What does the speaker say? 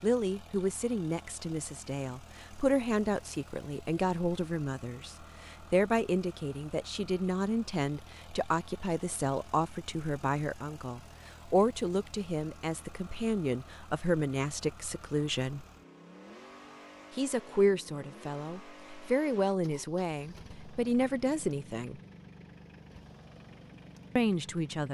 Lily, who was sitting next to Mrs. Dale, put her hand out secretly and got hold of her mother's, thereby indicating that she did not intend to occupy the cell offered to her by her uncle, or to look to him as the companion of her monastic seclusion. He's a queer sort of fellow, very well in his way, but he never does anything. Strange to each other.